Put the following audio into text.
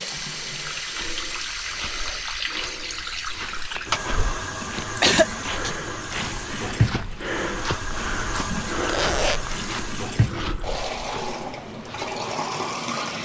(no speech)